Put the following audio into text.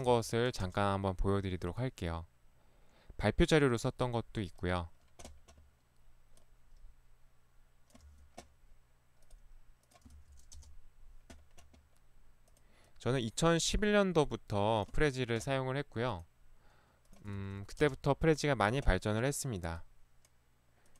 것을 잠깐 한번 보여드리도록 할게요. 발표 자료로 썼던 것도 있고요. 저는 2011년도부터 프레지를 사용을 했고요. 그때부터 프레지가 많이 발전을 했습니다.